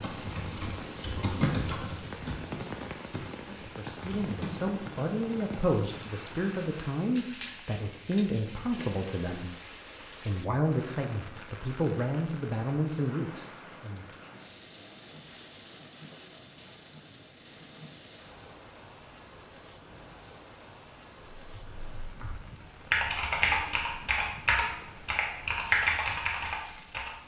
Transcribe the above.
Such a proceeding was so utterly opposed to the spirit of the times that it seemed impossible to them. In wild excitement, the people ran to the battlements and roofs, and with